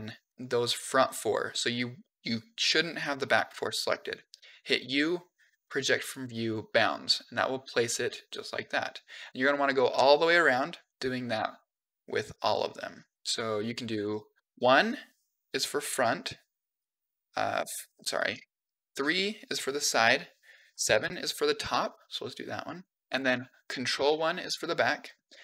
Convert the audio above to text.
those front four. So you shouldn't have the back four selected. Hit U, project from view, bounds, and that will place it just like that. And you're going to want to go all the way around doing that with all of them. So you can do 1 is for front, 3 is for the side, 7 is for the top, so let's do that one. And then Control 1 is for the back,